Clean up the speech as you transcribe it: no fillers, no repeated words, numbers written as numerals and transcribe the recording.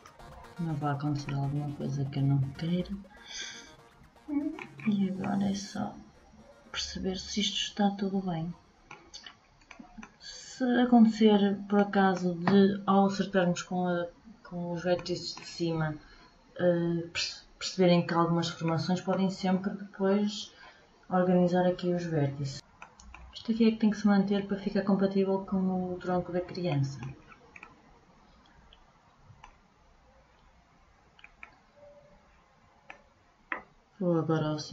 Não vai acontecer alguma coisa que eu não queira. E agora é só perceber se isto está tudo bem. Se acontecer por acaso de, ao acertarmos com os vértices de cima, perceberem que há algumas deformações, podem sempre depois organizar aqui os vértices. Isto aqui é que tem que se manter para ficar compatível com o tronco da criança. Vou agora ao